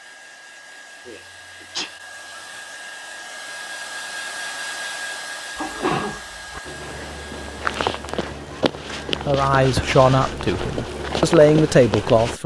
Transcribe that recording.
Her eyes shone up to him, just laying the tablecloth